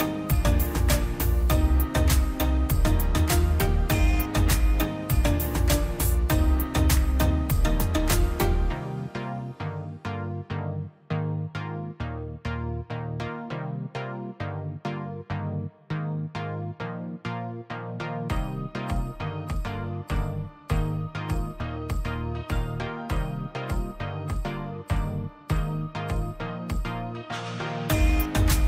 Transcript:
(no speech)